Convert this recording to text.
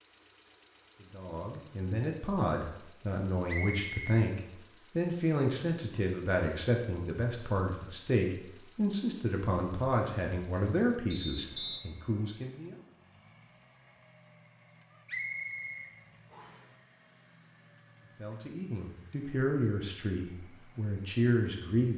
the dog, and then at Pod, not knowing which to thank. Then, feeling sensitive about accepting the best part of the steak, insisted upon Pod's having one of their pieces, and Coonskin the other. Fell to eating. Superior Street, where cheers greeted